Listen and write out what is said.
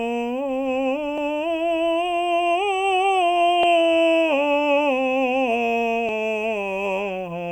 (no speech)